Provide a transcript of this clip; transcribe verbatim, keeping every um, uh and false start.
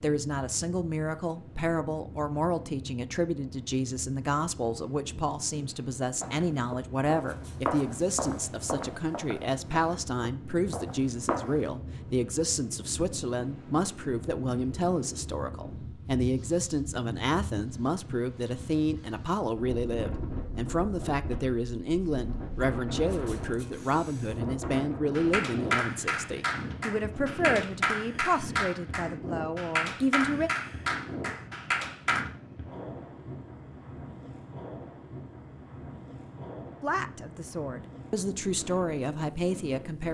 There is not a single miracle, parable, or moral teaching attributed to Jesus in the Gospels of which Paul seems to possess any knowledge whatever. If the existence of such a country as Palestine proves that Jesus is real, the existence of Switzerland must prove that William Tell is historical. And the existence of an Athens must prove that Athene and Apollo really lived. And from the fact that there is an England, Reverend Shaler would prove that Robin Hood and his band really lived in eleven sixty. He would have preferred her to be prostrated by the blow, or even to rip. flat of the sword. What is the true story of Hypatia compared